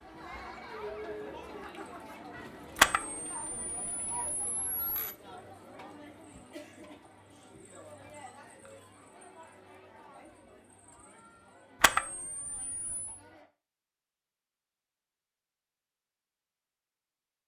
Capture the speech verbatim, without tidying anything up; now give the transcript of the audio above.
(no speech)